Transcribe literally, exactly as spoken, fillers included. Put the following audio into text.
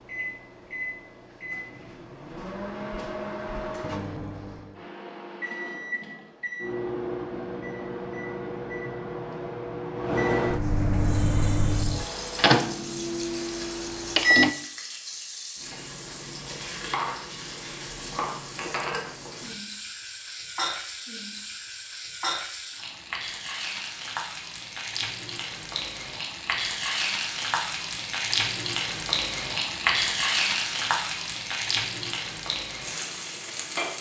(no speech)